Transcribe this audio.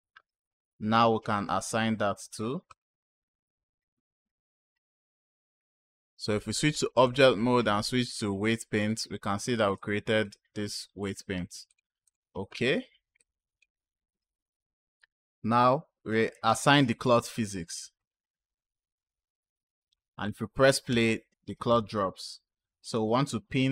Now we can assign that to. So if we switch to object mode and switch to weight paint, we can see that we created this weight paint. Okay. Now we assign the cloth physics. And if we press play, the cloth drops. So we want to pin